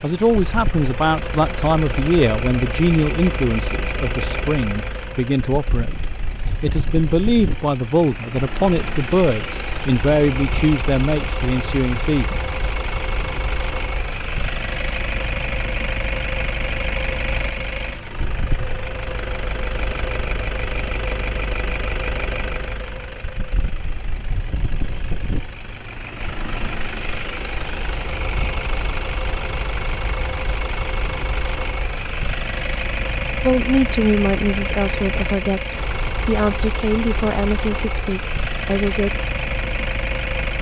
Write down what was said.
As it always happens about that time of the year when the genial influences of the spring begin to operate, it has been believed by the vulgar that upon it the birds invariably choose their mates for the ensuing season. Won't need to remind Mrs. Ellsworth of her debt. The answer came before Alice could speak. I will get